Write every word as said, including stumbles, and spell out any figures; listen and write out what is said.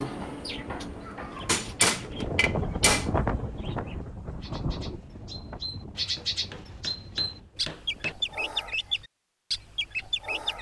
(no speech)